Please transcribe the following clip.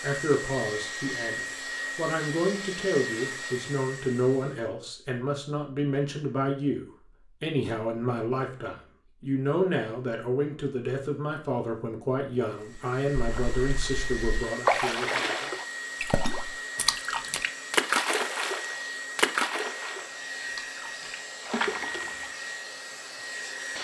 After a pause, he added, "What I'm going to tell you is known to no one else and must not be mentioned by you, anyhow in my lifetime. You know now that owing to the death of my father when quite young, I and my brother and sister were brought up here with him."